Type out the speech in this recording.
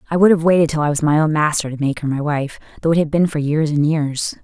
I would have waited till I was my own master to make her my wife, though it had been for years and years.